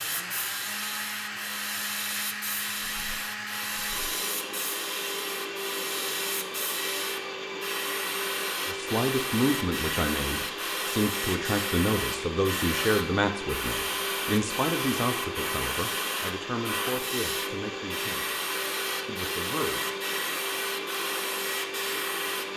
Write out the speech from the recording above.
The slightest movement which I made seemed to attract the notice of those who shared the mats with me. In spite of these obstacles, however, I determined forthwith to make the attempt. With the verb